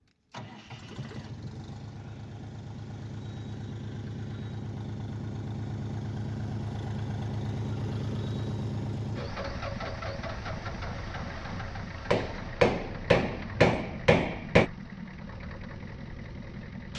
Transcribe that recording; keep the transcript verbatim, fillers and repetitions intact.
(no speech)